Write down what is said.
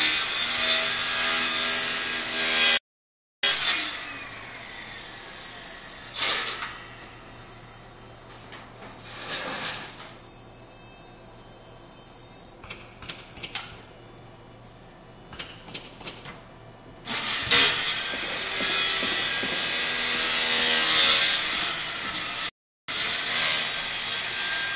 (no speech)